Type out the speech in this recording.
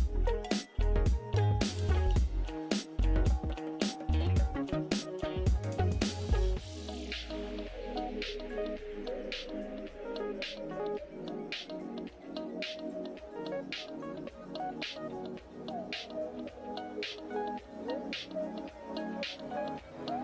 (no speech)